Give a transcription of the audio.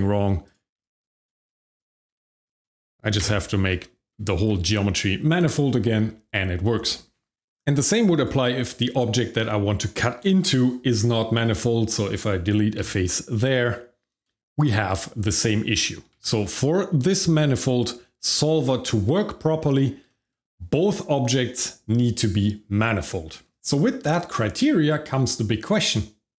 wrong. I just have to make the whole geometry manifold again, and it works. And the same would apply if the object that I want to cut into is not manifold. So if I delete a face there, we have the same issue. So for this manifold solver to work properly, both objects need to be manifold. So with that criteria comes the big question.